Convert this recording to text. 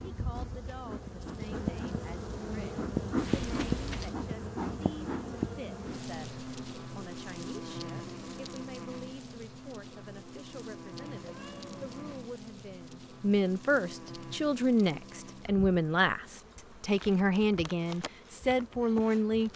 He called the dog the same name as Rick, the name that just seemed to fit better. On a Chinese ship, if we may believe the report of an official representative, the rule would have been men first, children next, and women last. Taking her hand again, said forlornly,